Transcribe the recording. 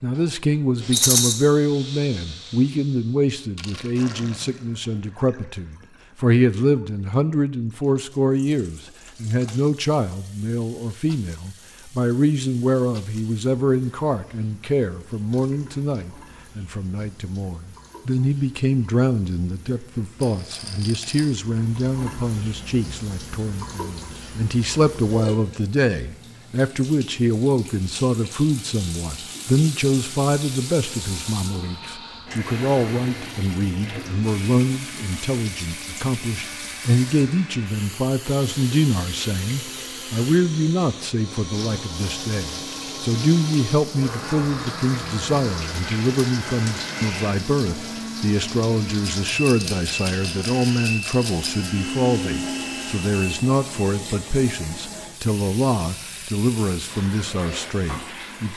Now this king was become a very old man, weakened and wasted with age and sickness and decrepitude, for he had lived 180 years, and had no child, male or female, by reason whereof he was ever in cark and care from morning to night, and from night to morn. Then he became drowned in the depth of thoughts, and his tears ran down upon his cheeks like torrent rain. And he slept a while of the day, after which he awoke and sought of food somewhat. Then he chose 5 of the best of his Mamelukes, who could all write and read, and were learned, intelligent, accomplished, and he gave each of them 5,000 dinars, saying, I weird you not, save for the like of this day. So do ye help me to fulfill the king's desire, and deliver me from thy birth. The astrologers assured thy sire that all manner of troubles should befall thee, so there is naught for it but patience, till Allah deliver us from this our strait.